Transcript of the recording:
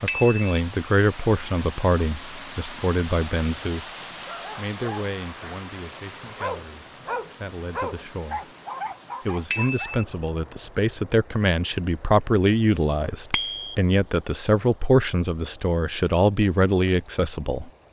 Accordingly, the greater portion of the party, escorted by Ben-Zoof, made their way into one of the adjacent galleries that led to the shore. It was indispensable that the space at their command should be properly utilized, and yet that the several portions of the store should all be readily accessible.